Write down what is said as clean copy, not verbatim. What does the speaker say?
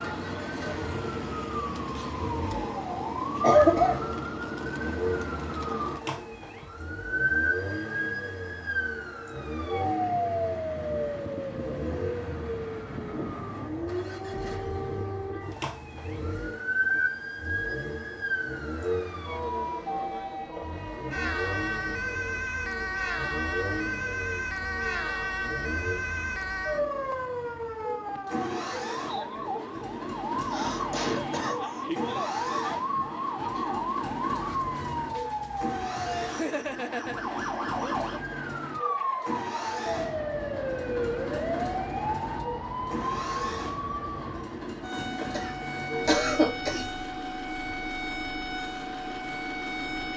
(no speech)